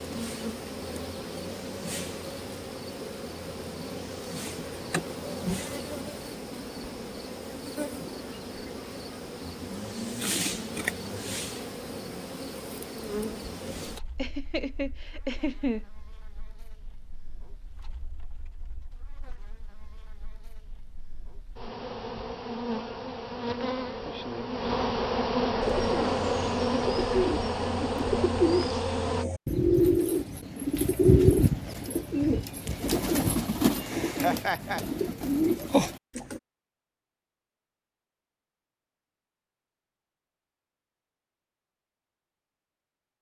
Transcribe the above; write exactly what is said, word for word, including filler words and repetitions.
Oh.